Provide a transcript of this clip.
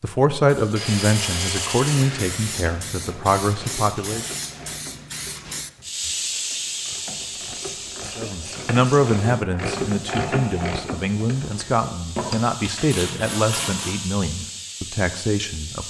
The foresight of the convention has accordingly taken care that the progress of population, the number of inhabitants in the two kingdoms of England and Scotland cannot be stated at less than 8 million, with taxation of